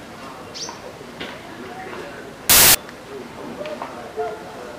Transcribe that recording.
(no speech)